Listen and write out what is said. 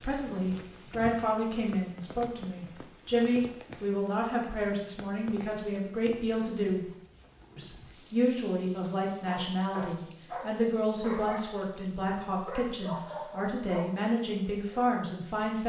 Presently, Grandfather came in and spoke to me. "Jimmy, we will not have prayers this morning because we have a great deal to do, usually of like nationality, and the girls who once worked in Black Hawk kitchens are today managing big farms and fine